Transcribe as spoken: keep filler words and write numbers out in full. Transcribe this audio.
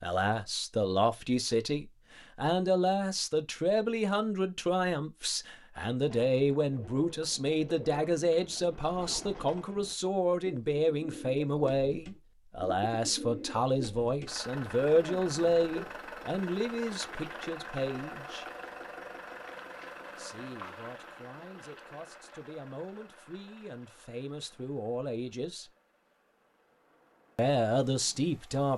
Alas, the lofty city, and alas, the trebly hundred triumphs, and the day when Brutus made the dagger's edge surpass the conqueror's sword in bearing fame away. Alas for Tully's voice, and Virgil's lay, and Livy's pictured page. See what crimes it costs to be a moment free and famous through all ages. Ere the steep dark